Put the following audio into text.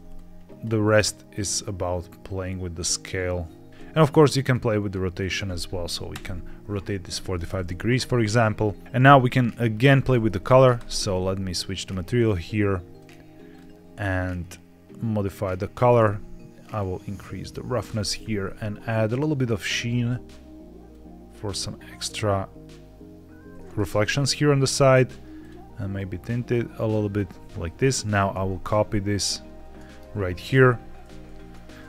The rest is about playing with the scale. And of course you can play with the rotation as well, so we can rotate this 45 degrees for example. And now we can again play with the color, so let me switch to material here and modify the color. I will increase the roughness here and add a little bit of sheen for some extra reflections here on the side, and maybe tint it a little bit like this. Now I will copy this right here.